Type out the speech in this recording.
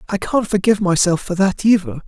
I can't forgive myself for that either.